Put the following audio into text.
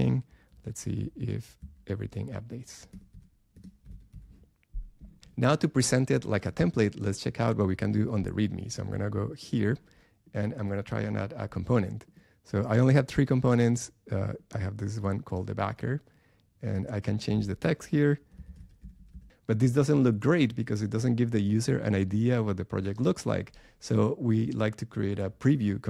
Let's see if everything updates. Now to present it like a template, let's check out what we can do on the README. So I'm going to go here, and I'm going to try and add a component. So I only have 3 components. I have this one called the backer, and I can change the text here. But this doesn't look great because it doesn't give the user an idea of what the project looks like. So we like to create a preview